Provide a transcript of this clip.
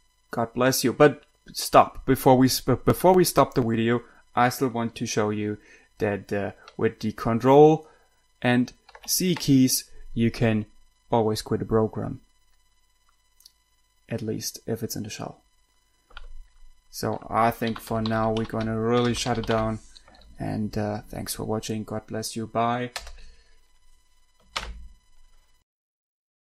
God bless you. But stop. Before we stop the video, I still want to show you that with the Control and C keys, you can always quit a program. At least if it's in the shell. So I think for now we're gonna really shut it down. And thanks for watching. God bless you. Bye.